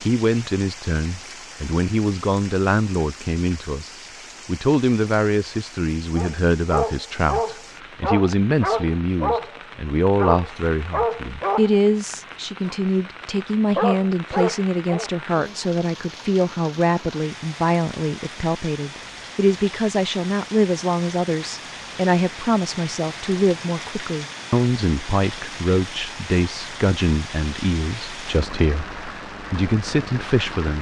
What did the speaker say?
He went in his turn, and when he was gone, the landlord came in to us. We told him the various histories we had heard about his trout, and he was immensely amused, and we all laughed very heartily. It is, she continued, taking my hand and placing it against her heart so that I could feel how rapidly and violently it palpitated. It is because I shall not live as long as others, and I have promised myself to live more quickly. Bones and pike, roach, dace, gudgeon, and eels, just here. And you can sit and fish for them